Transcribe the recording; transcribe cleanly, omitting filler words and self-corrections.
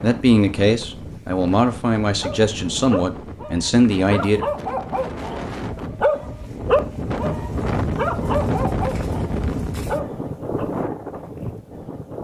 That being the case, I will modify my suggestion somewhat and send the idea to...